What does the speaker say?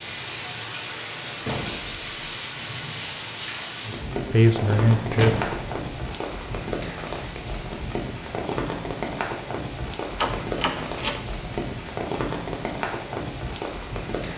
Base variant drip.